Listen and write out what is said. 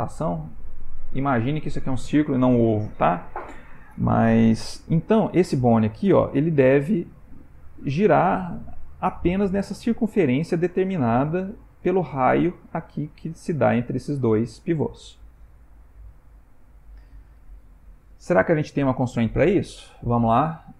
ação, imagine que isso aqui é um círculo e não um ovo, tá? Mas, então, esse bone aqui, ó, ele deve girar apenas nessa circunferência determinada pelo raio aqui que se dá entre esses dois pivôs. Será que a gente tem uma constraint para isso? Vamos lá.